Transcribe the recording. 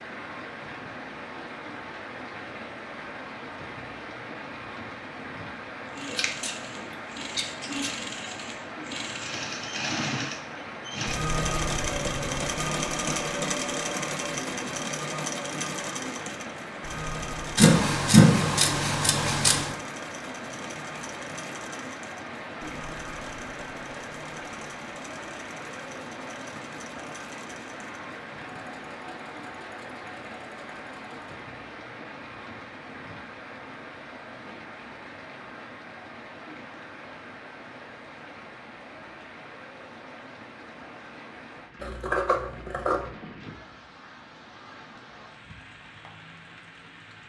(no speech)